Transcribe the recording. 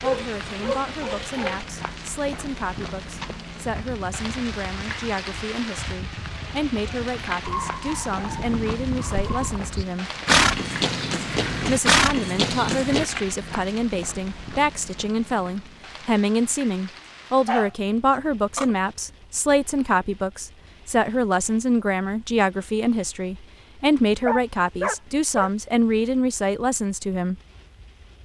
Old Hurricane bought her books and maps, slates and copybooks, set her lessons in grammar, geography, and history, and made her write copies, do songs, and read and recite lessons to him. Mrs. Condiment taught her the mysteries of cutting and basting, backstitching and felling, hemming and seaming. Old Hurricane bought her books and maps, slates and copybooks, set her lessons in grammar, geography, and history, and made her write copies, do sums, and read and recite lessons to him.